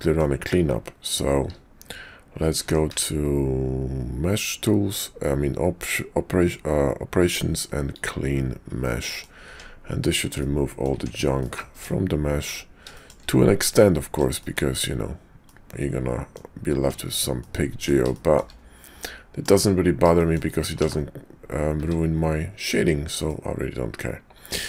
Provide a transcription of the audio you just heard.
run a cleanup. So let's go to mesh tools, operations, and clean mesh. And this should remove all the junk from the mesh to an extent, of course, because, you know, you're gonna be left with some pig geo, but it doesn't really bother me because it doesn't ruin my shading, so I really don't care.